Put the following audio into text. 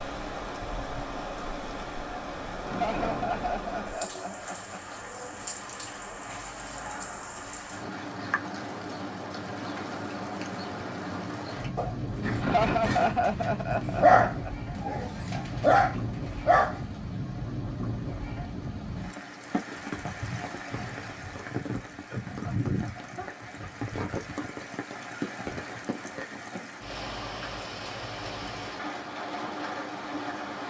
(no speech)